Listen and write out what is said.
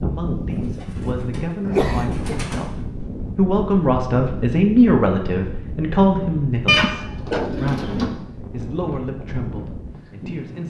Among these was the governor's wife himself, who welcomed Rostov as a near relative and called him Nicholas. Gradually, his lower lip trembled, and tears